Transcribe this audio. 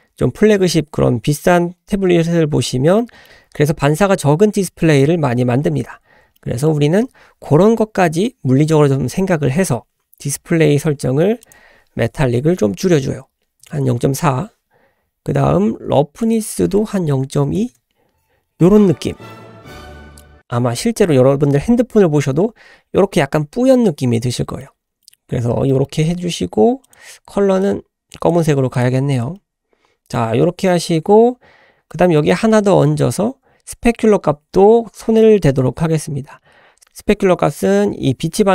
좀 플래그십 그런 비싼 태블릿을 보시면 그래서 반사가 적은 디스플레이를 많이 만듭니다. 그래서 우리는 그런 것까지 물리적으로 좀 생각을 해서 디스플레이 설정을 메탈릭을 좀 줄여줘요. 한 0.4. 그 다음 러프니스도 한 0.2 요런 느낌. 아마 실제로 여러분들 핸드폰을 보셔도 이렇게 약간 뿌연 느낌이 드실 거예요. 그래서 이렇게 해주시고 컬러는 검은색으로 가야겠네요. 자, 이렇게 하시고 그 다음 여기 하나 더 얹어서 스페큘러 값도 손을 대도록 하겠습니다. 스페큘러 값은 이 빛이